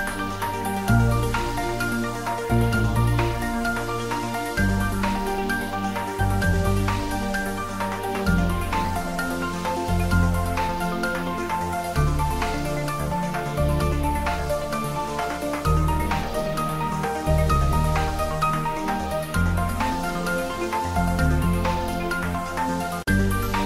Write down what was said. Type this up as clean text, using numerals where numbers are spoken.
(no speech)